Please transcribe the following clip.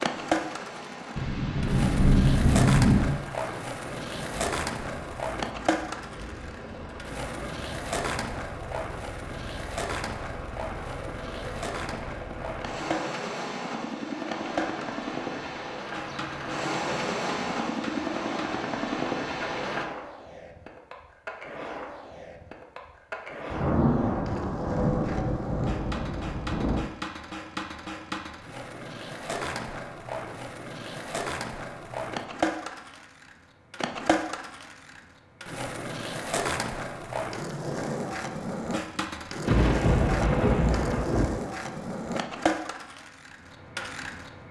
(no speech)